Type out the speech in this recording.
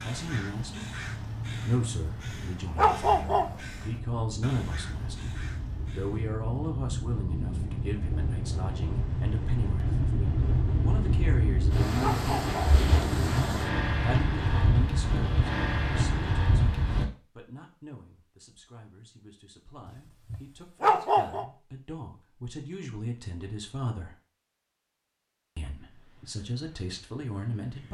Has he, master? No, sir, rejoined the friar. He calls none of us master, though we are all of us willing enough to give him a night's lodging and a pennyworth of meat. One of the carriers of the had been disposed, but not knowing the subscribers he was to supply, he took for his guide a dog which had usually attended his father, such as a tastefully ornamented